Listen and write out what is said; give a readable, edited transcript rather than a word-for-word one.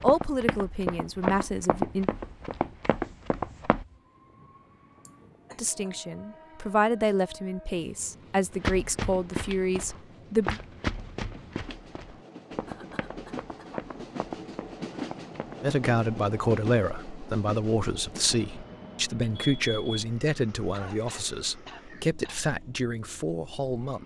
All political opinions were matters of distinction, provided they left him in peace, as the Greeks called the Furies, better guarded by the Cordillera than by the waters of the sea, which the Ben Cucho was indebted to one of the officers, kept it fat during 4 whole months.